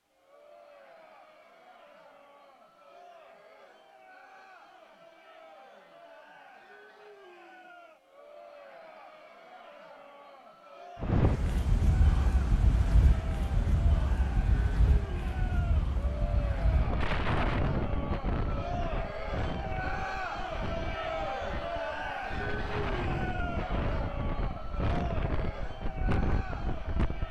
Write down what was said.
(no speech)